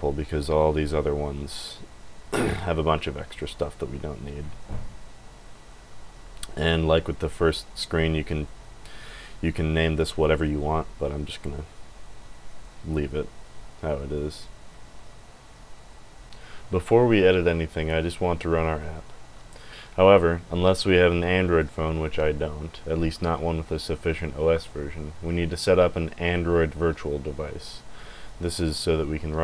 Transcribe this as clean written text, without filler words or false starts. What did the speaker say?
because all these other ones have a bunch of extra stuff that we don't need. And like with the first screen, you can name this whatever you want, but I'm just gonna leave it how it is. Before we edit anything, I just want to run our app. However, unless we have an Android phone, which I don't, at least not one with a sufficient OS version, we need to set up an Android virtual device. This is so that we can run